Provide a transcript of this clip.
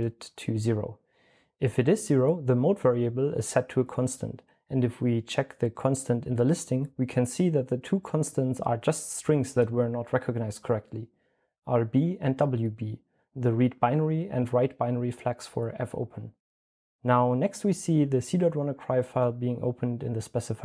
it to 0. If it is 0, the mode variable is set to a constant. And if we check the constant in the listing, we can see that the two constants are just strings that were not recognized correctly. RB and WB, the read binary and write binary flags for fopen. Now next we see the c.WannaCry file being opened in the specifier.